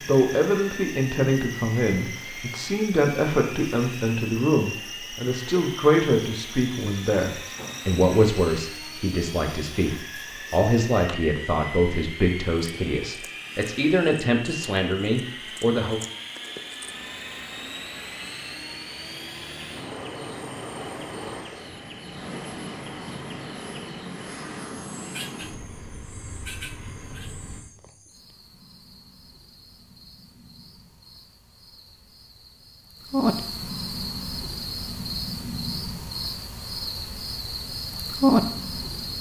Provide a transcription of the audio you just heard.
Though evidently intending to come in, it seemed an effort to enter the room, and a still greater to speak when there. And what was worse, he disliked his feet. All his life he had thought both his big toes hideous. It's either an attempt to slander me, or the hope... What? What?